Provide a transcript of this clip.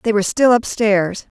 They were still upstairs.